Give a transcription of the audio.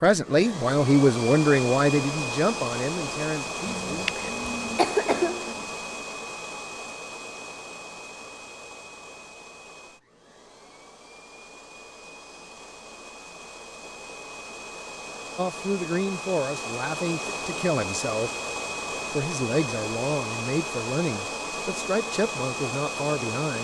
Presently, while he was wondering why they didn't jump on him and tear him to pieces, off through the green forest, laughing to kill himself, for his legs are long and made for running. But Striped Chipmunk was not far behind.